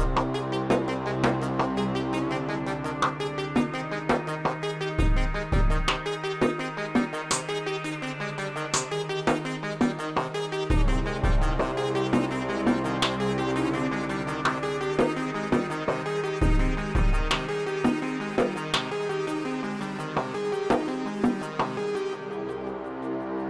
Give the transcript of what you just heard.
(no speech)